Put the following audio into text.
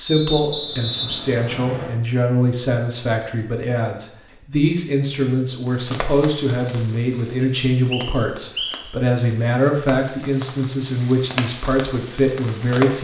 simple and substantial and generally satisfactory, but adds, these instruments were supposed to have been made with interchangeable parts, but as a matter of fact the instances in which these parts would fit were very few.